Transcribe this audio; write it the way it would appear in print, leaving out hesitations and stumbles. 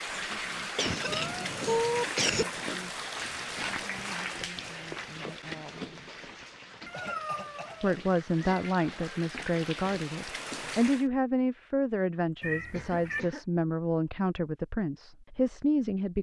For it was in that light that Miss Grey regarded it. And did you have any further adventures besides this memorable encounter with the prince? His sneezing had become